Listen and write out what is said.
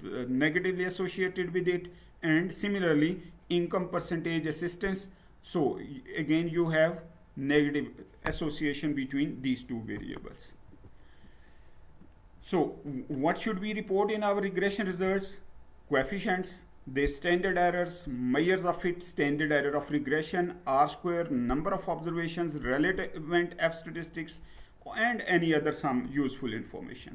negatively associated with it. And similarly, income percentage assistance. So again, you have negative association between these two variables. So what should we report in our regression results? Coefficients, their standard errors, measures of it, standard error of regression, R-square, number of observations, relevant F statistics, and any other some useful information.